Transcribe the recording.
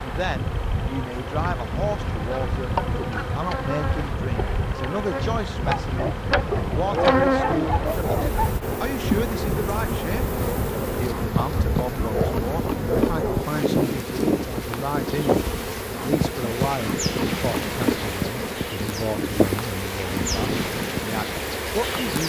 Then you may drive a horse to water, but you cannot make him drink. It's another choice specimen of water school. Are you sure this is the right shape? Here's the man to Bob Rose's walk. If I could find something to eat, I'd be right in it. At least for a while, before he passed away, because he walked away and he walked back. Yeah. What can you